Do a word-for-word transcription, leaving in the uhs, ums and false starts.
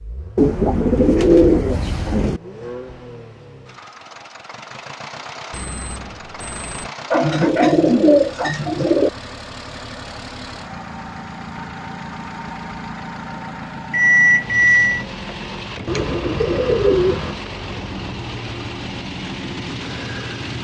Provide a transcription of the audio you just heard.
(no speech)